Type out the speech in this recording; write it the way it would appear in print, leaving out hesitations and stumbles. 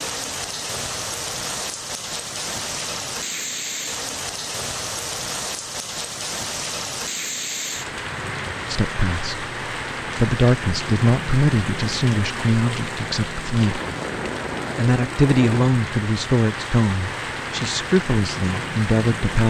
Step passed, but the darkness did not permit her to distinguish any object except the flame, and that activity alone could restore its tone. She scrupulously endeavored to pass